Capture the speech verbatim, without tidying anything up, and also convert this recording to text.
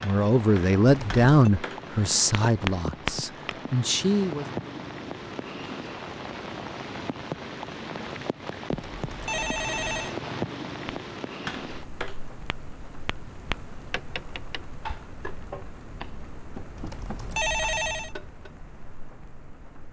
Moreover, they let down her side locks, and she was...